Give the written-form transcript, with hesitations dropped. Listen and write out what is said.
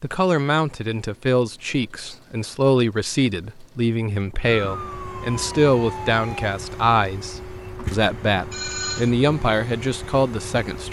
The color mounted into Phil's cheeks and slowly receded, leaving him pale, and still with downcast eyes. It was at bat, and the umpire had just called the second strike.